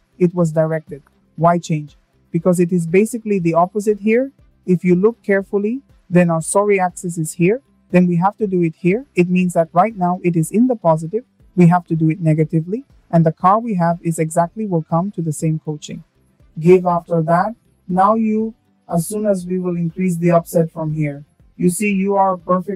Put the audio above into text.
it was directed. Why change? Because it is basically the opposite here. If you look carefully, then our sorry axis is here. Then we have to do it here. It means that right now it is in the positive. We have to do it negatively. And the car we have is exactly will come to the same coaching. Give after that. Now as soon as we will increase the upset from here, you see you are perfect.